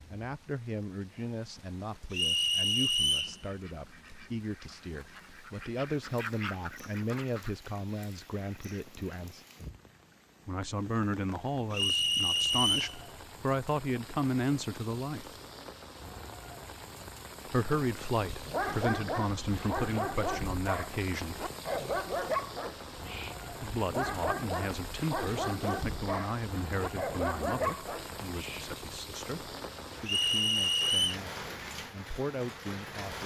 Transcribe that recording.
and after him Erginus and Nauplius and Euphemus started up, eager to steer. But the others held them back, and many of his comrades granted it to Anson. When I saw Bernard in the hall, I was not astonished, for I thought he had come in answer to the light. Her hurried flight prevented Coniston from putting the question on that occasion. His blood is hot, and he has a temper, something like the one I have inherited from my mother, who was Giuseppe's sister, to the tune of Spain, and poured out drink off